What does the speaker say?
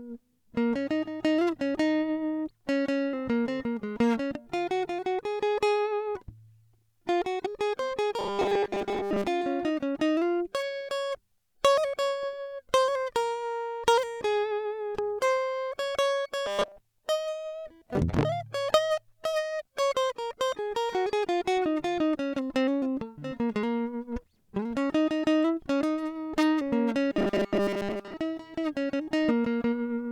(no speech)